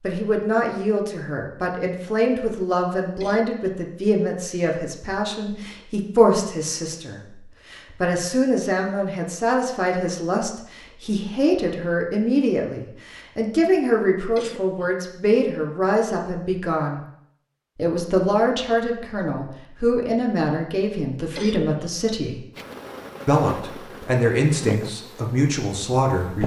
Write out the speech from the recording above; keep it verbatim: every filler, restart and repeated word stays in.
But he would not yield to her, but inflamed with love and blinded with the vehemency of his passion, he forced his sister. But as soon as Amnon had satisfied his lust, he hated her immediately, and giving her reproachful words, bade her rise up and be gone. It was the large-hearted colonel who, in a manner, gave him the freedom of the city. Developed, and their instincts of mutual slaughter